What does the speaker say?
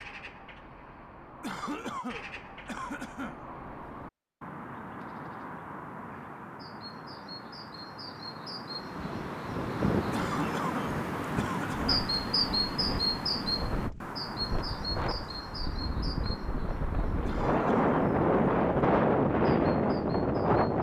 (no speech)